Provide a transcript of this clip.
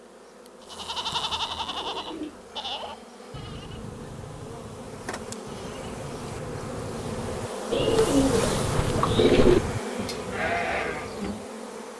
(no speech)